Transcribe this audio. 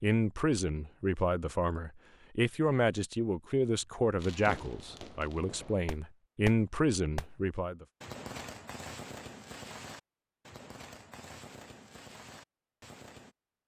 "In prison," replied the farmer. "If your majesty will clear this court of the jackals, I will explain." "In prison," replied the